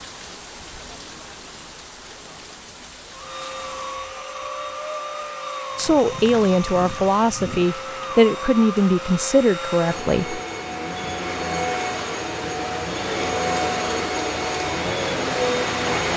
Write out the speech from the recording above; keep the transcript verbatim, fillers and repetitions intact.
So alien to our philosophy that it couldn't even be considered correctly.